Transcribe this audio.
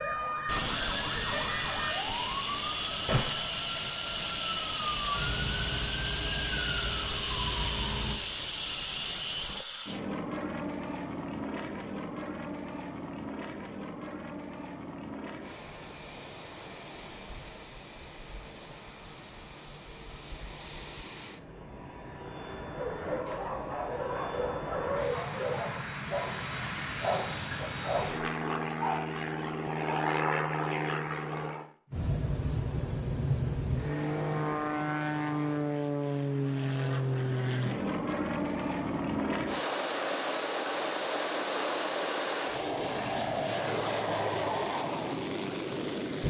(no speech)